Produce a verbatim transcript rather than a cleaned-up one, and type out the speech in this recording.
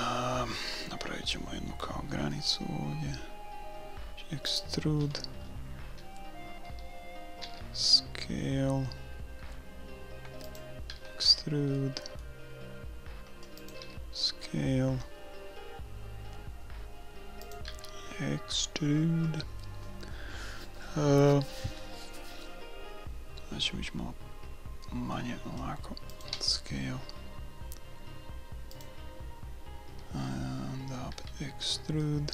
Um, napravit ćemo jednu kao granicu ovdje. Extrude. Scale. Extrude. Scale. Extrude. Uh, znači mi ćemo manje ovako. Scale. And up extrude.